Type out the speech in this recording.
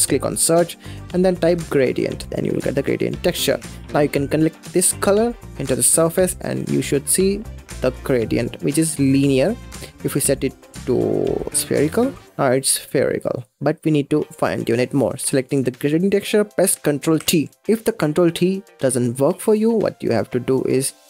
click on search and then type gradient. Then you will get the gradient texture. Now you can connect this color into the surface and you should see the gradient, which is linear. If we set it to spherical, now it's spherical, but we need to fine tune it more. Selecting the gradient texture, press Ctrl T. If the Ctrl T doesn't work for you, what you have to do is